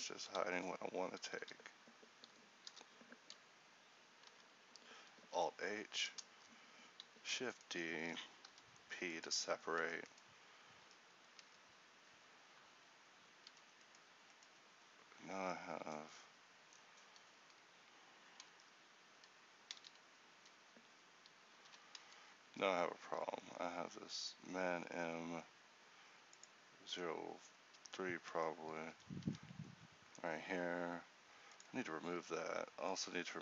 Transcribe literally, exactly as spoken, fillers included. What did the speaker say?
It's just hiding what I want to take. Alt H, Shift D, P to separate. Now I have now I have a problem. I have this man M zero three probably right here. I need to remove that. I also need to